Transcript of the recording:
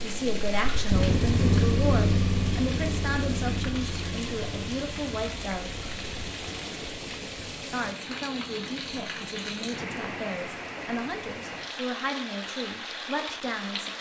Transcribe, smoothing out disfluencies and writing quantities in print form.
You see a good action always brings a good reward, and the prince found himself changed into a beautiful white dove. Besides, he fell into a deep pit which had been made to trap bears, and the hunters, who were hiding in a tree, leapt down and